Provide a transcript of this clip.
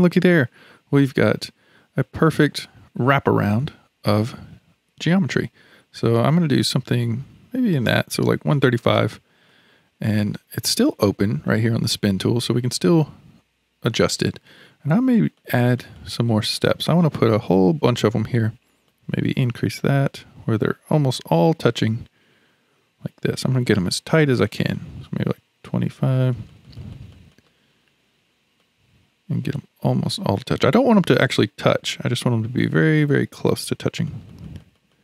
looky there. We've got a perfect wraparound of geometry. So I'm going to do something maybe in that. So like 135, and it's still open right here on the spin tool. So we can still adjust it. And I may add some more steps. I want to put a whole bunch of them here. Maybe increase that where they're almost all touching like this. I'm going to get them as tight as I can. So maybe like 25. And get them almost all to touch. I don't want them to actually touch. I just want them to be very, very close to touching.